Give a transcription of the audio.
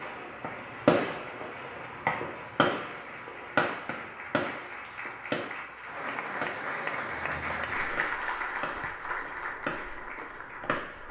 (no speech)